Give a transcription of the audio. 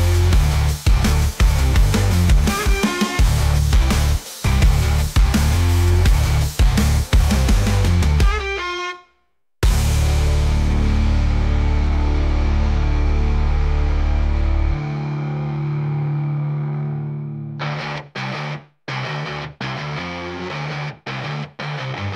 (no speech)